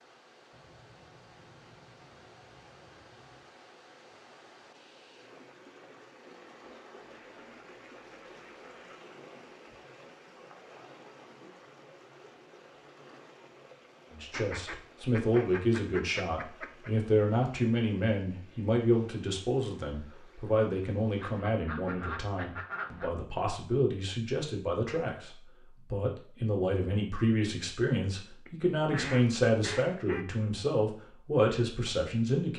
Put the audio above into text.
Smith Oldwick is a good shot, and if there are not too many men, he might be able to dispose of them, provided they can only come at him one at a time, by the possibilities suggested by the tracks. But, in the light of any previous experience, he could not explain satisfactorily to himself what his perceptions indicated.